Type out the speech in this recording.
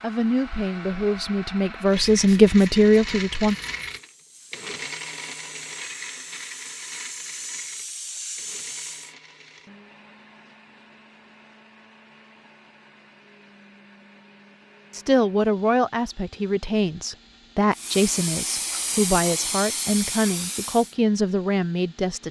Of a new pain behooves me to make verses and give material to the Still, what a royal aspect he retains! That Jason is, who by his heart and cunning the Colchians of the Ram made destitute.